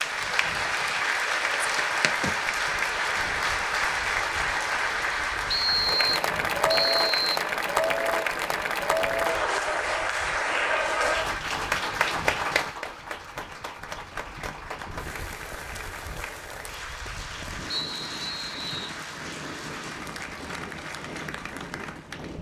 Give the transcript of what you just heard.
(no speech)